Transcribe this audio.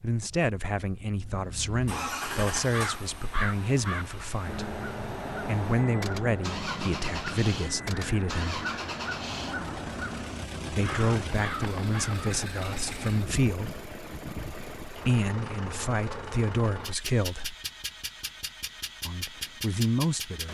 But instead of having any thought of surrender, Belisarius was preparing his men for fight. And when they were ready, he attacked Vitiges and defeated him. They drove back the Romans and Visigoths from the field, and in the fight, Theodoric was killed. And was the most bitter